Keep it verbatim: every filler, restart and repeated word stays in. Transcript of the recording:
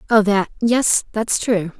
Oh, that, yes, that's true.